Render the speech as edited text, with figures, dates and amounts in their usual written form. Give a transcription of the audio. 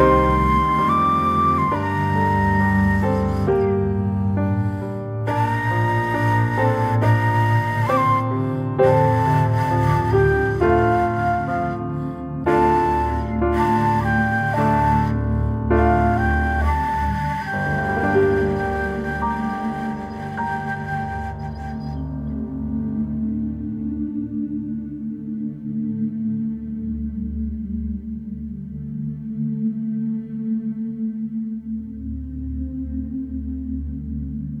(no speech)